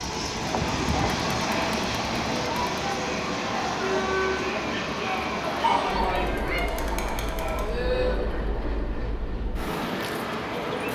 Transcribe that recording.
(no speech)